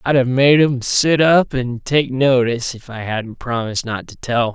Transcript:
I'd have made him sit up and take notice if I hadn't promised not to tell.